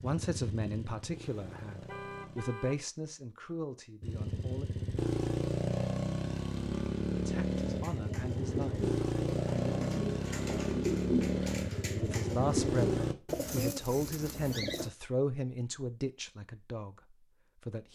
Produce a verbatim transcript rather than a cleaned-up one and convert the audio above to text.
One set of men in particular had, with a baseness and cruelty beyond all attacked his honour and his life. With his last breath, he had told his attendants to throw him into a ditch like a dog, for that